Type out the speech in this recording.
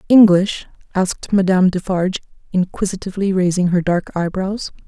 English? Asked Madame Defarge, inquisitively raising her dark eyebrows.